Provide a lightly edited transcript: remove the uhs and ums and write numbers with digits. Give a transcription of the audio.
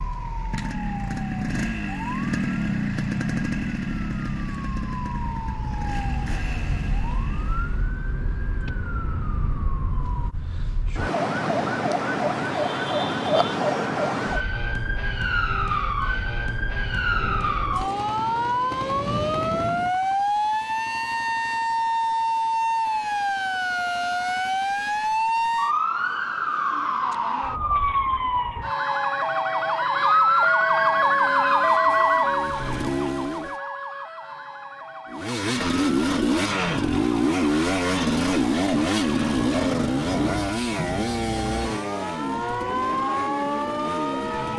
(no speech)